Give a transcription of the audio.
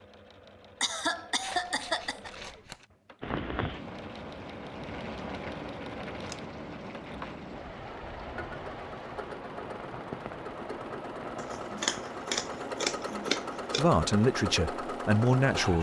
of art and literature, and more natural